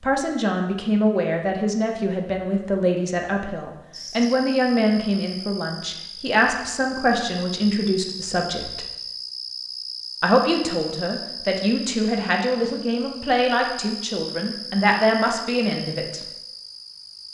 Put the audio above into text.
Parson John became aware that his nephew had been with the ladies at Uphill, and when the young man came in for lunch, he asked some question which introduced the subject. "I hope you told her that you two had had your little game of play like two children, and that there must be an end of it."